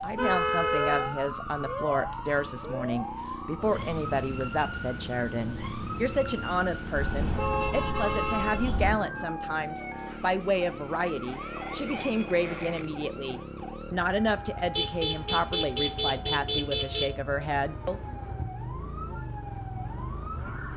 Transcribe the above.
"I found something of his on the floor upstairs this morning, before anybody was up," said Sheridan. "You're such an honest person. It's pleasant to have you gallant sometimes, by way of variety." She became grave again immediately. "Not enough to educate him properly," replied Patsy with a shake of her head.